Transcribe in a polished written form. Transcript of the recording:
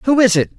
Who is it?